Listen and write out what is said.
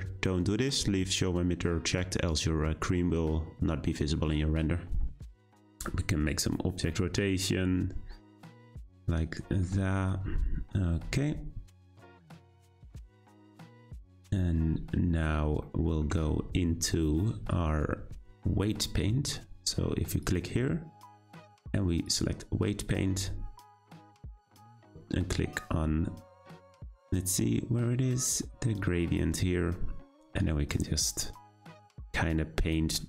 Don't do this, leave show emitter checked, else your cream will not be visible in your render. We can make some object rotation like that. Okay. And now we'll go into our weight paint. So if you click here and we select weight paint and click on, let's see where it is, the gradient here, and then we can just kind of paint